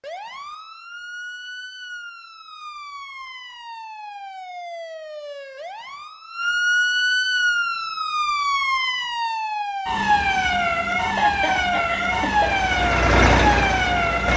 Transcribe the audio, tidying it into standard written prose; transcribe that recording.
(no speech)